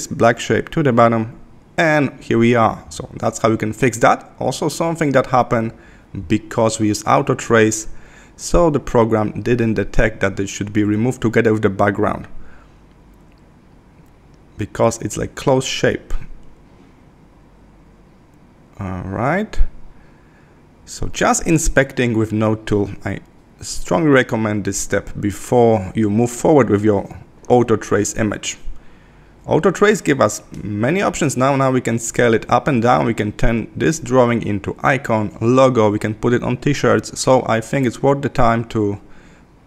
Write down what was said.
black shape to the bottom, and here we are. So that's how you can fix that. Also something that happened because we use auto trace, so the program didn't detect that they should be removed together with the background because it's like closed shape. Alright, so just inspecting with Node Tool, I strongly recommend this step before you move forward with your auto trace image. Auto trace gives us many options now. Now we can scale it up and down. We can turn this drawing into icon, logo. We can put it on t-shirts. So I think it's worth the time to